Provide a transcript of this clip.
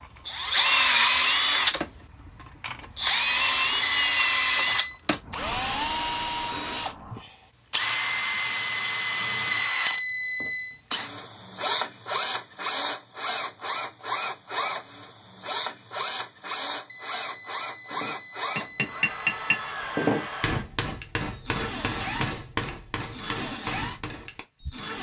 (no speech)